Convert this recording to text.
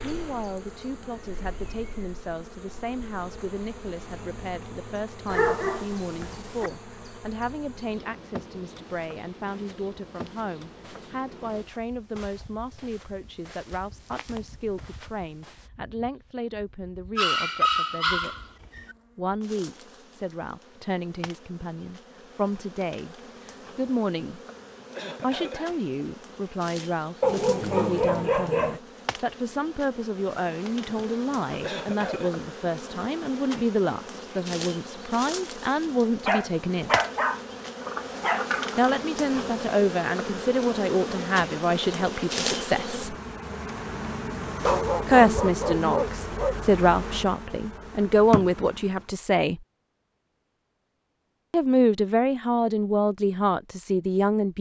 Meanwhile, the two plotters had betaken themselves to the same house whither Nicholas had repaired for the first time but a few mornings before, and having obtained access to Mr. Bray, and found his daughter from home, had, by a train of the most masterly approaches that Ralph's utmost skill could frame, at length laid open the real object of their visit. "1 week," said Ralph, turning to his companion, "from to-day. Good morning." "I should tell you," replied Ralph, looking coldly down upon him, "that for some purpose of your own you told a lie, and that it wasn't the first time, and wouldn't be the last; that I wasn't surprised, and wasn't to be taken in. Now let me turn this matter over, and consider what I ought to have if I should help you to success." "Curse Mr. Noggs," said Ralph sharply, "and go on with what you have to say." "I have moved a very hard and worldly heart to see the young and